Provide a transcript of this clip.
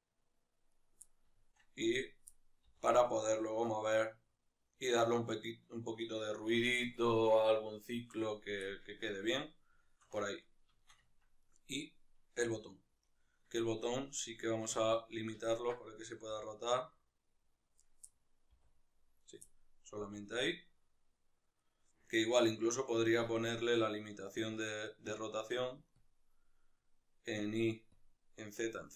y para poder luego mover y darle un poquito de ruidito a algún ciclo que quede bien por ahí. Y el botón, que el botón sí que vamos a limitarlo para que se pueda rotar, sí, solamente ahí, que igual incluso podría ponerle la limitación de rotación en Y, en Z, en